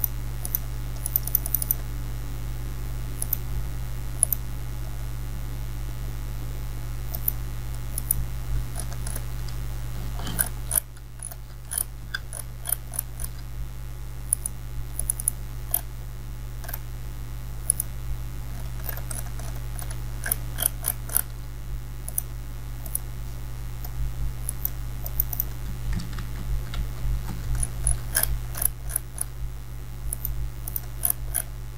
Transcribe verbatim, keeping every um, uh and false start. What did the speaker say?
(no speech)